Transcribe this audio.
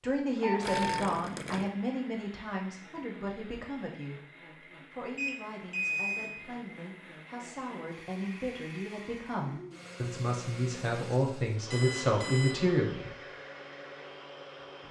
During the years that have gone, I have many, many times wondered what had become of you. For in your writings I read plainly how soured and embittered you had become. Must needs have all things in itself immaterially.